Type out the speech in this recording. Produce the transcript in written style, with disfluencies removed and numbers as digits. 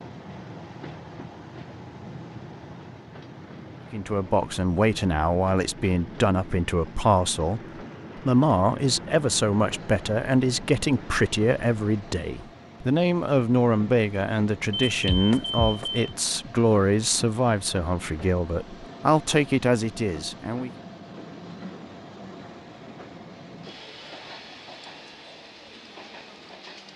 Into a box and wait an hour while it's being done up into a parcel. Mama is ever so much better and is getting prettier every day. The name of Norumbega and the tradition of its glories survived Sir Humphrey Gilbert. I'll take it as it is, and we...